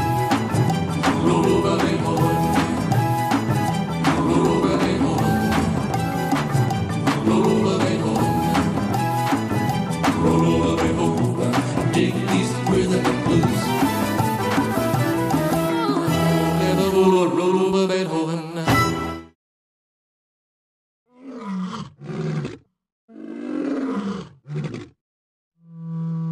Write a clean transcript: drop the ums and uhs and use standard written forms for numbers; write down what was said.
(no speech)